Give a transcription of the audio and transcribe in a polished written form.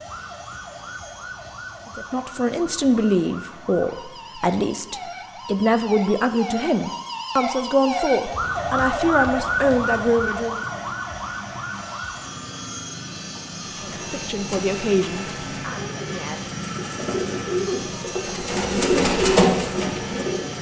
He could not for an instant believe, or at least it never would be ugly to him. Arms has gone forth, and I fear I must own that Real Madrid fiction for the occasion.